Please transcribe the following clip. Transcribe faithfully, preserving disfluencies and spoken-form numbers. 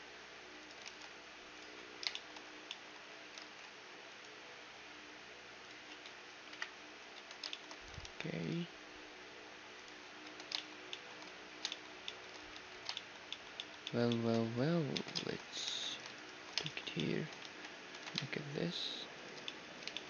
Okay. Well, well, well, let's take it here. Look at this.